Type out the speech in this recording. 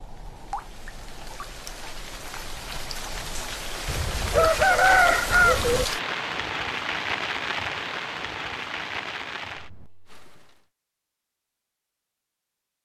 (no speech)